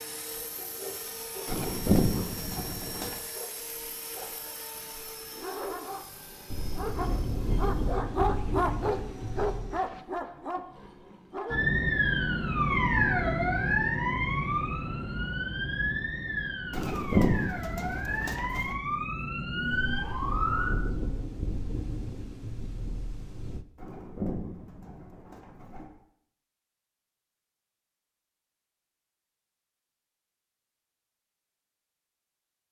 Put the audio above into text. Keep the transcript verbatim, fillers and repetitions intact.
(no speech)